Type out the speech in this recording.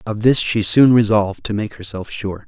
Of this she soon resolved to make herself sure.